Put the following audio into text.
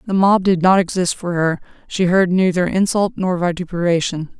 The mob did not exist for her. She heard neither insult nor vituperation.